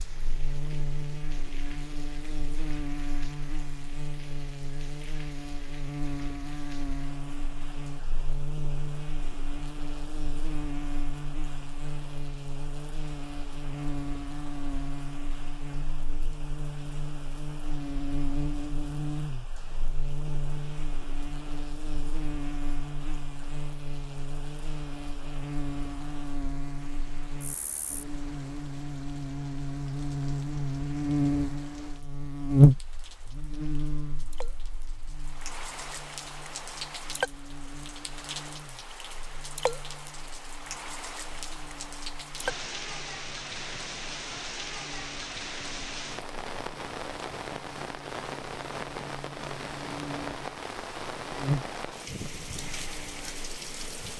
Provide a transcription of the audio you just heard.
(no speech)